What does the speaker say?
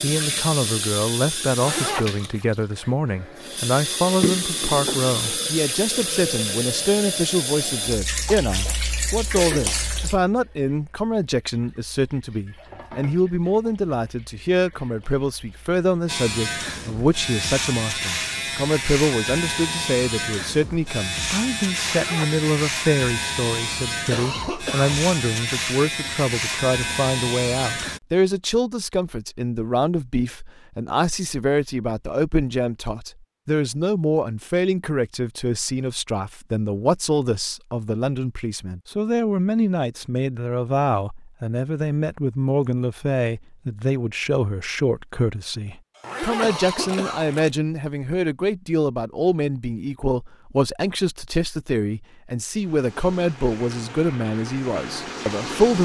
Me and the Conover girl left that office building together this morning, and I followed them to Park Row. He had just upset him when a stern official voice observed, "Here now, what's all this? If I am not in, Comrade Jackson is certain to be, and he will be more than delighted to hear Comrade Preble speak further on the subject of which he is such a master." Comrade Preble was understood to say that he would certainly come. "I've been set in the middle of a fairy story," said Kitty, "and I'm wondering if it's worth the trouble to try to find a way out." There is a chill discomfort in the round of beef, an icy severity about the open jam tart. There is no more unfailing corrective to a scene of strife than the "what's all this" of the London policeman. So there were many knights made their vow, and ever they met with Morgan le Fay, that they would show her short courtesy. Comrade Jackson, I imagine, having heard a great deal about all men being equal, was anxious to test the theory and see whether Comrade Bull was as good a man as he was.